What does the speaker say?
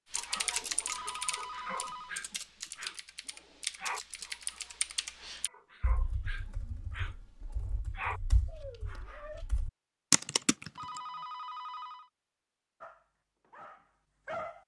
(no speech)